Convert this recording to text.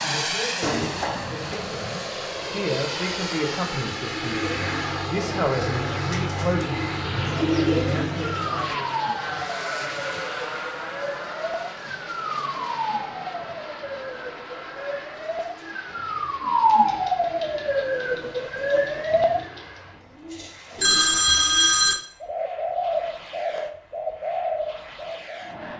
Here frequently accompanies this feeling. This, however, is free floating.